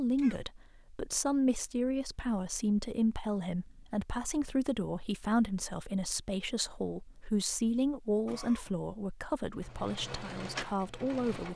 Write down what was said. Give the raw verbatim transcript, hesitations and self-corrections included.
lingered, but some mysterious power seemed to impel him, and passing through the door he found himself in a spacious hall, whose ceiling, walls and floor were covered with polished tiles carved all over with